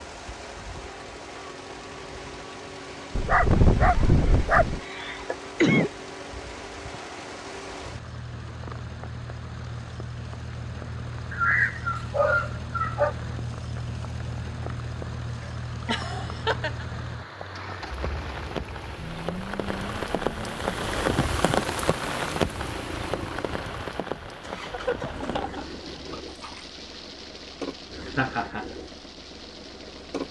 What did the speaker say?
(no speech)